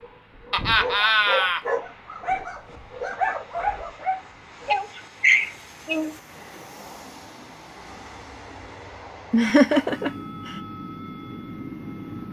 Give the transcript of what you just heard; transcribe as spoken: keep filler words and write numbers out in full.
(no speech)